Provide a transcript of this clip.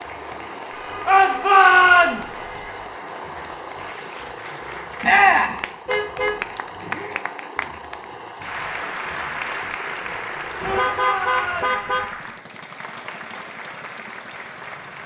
Advance!